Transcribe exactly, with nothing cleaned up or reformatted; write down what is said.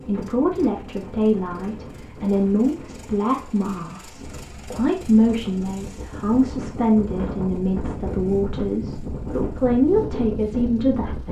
In the broad electric daylight, an enormous black mass, quite motionless, hung suspended in the midst of the waters. Will Pliny take us even to that